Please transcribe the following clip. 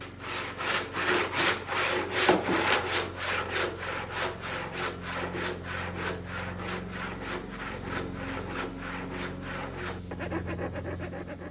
(no speech)